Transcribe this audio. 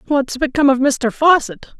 What's become of Mr. Fawcett?